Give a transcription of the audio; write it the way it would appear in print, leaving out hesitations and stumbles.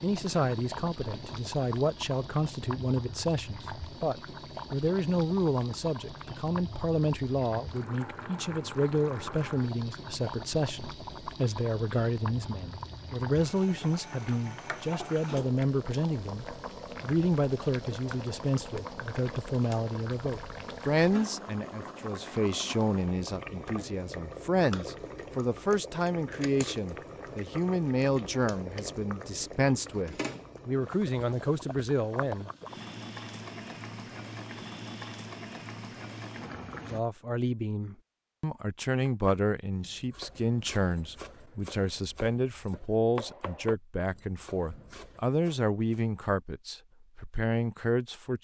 Any society is competent to decide what shall constitute one of its sessions, but where there is no rule on the subject, the common parliamentary law would make each of its regular or special meetings a separate session, as they are regarded in this manner. Where the resolutions have been just read by the member presenting them, the reading by the clerk is usually dispensed with, without the formality of a vote. Friends, and Etro's face shone in his enthusiasm. Friends, for the first time in creation, the human male germ has been dispensed with. We were cruising on the coast of Brazil when, off our lee beam, are churning butter in sheepskin churns, which are suspended from poles and jerked back and forth. Others are weaving carpets, preparing curds for